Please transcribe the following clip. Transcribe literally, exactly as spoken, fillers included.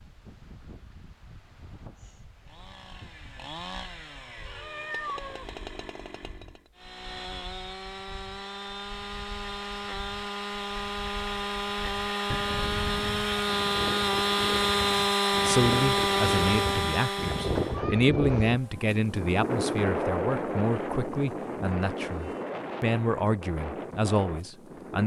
Solely as an aid to the actors, enabling them to get into the atmosphere of their work more quickly and naturally. Men were arguing, as always,